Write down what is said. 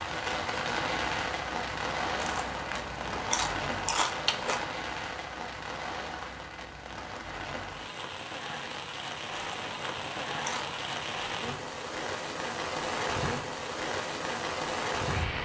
(no speech)